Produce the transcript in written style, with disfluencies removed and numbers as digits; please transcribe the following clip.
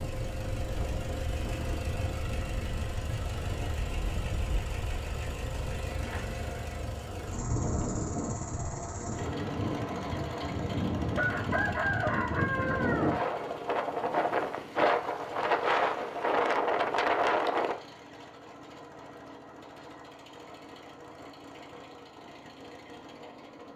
(no speech)